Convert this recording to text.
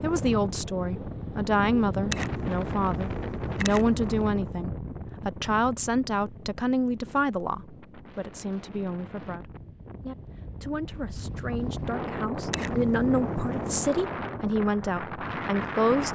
It was the old story: a dying mother, no father, no one to do anything, a child sent out to cunningly defy the law, but it seemed to be only for bread. Yet to enter a strange, dark house in an unknown part of the city? And he went out, and closed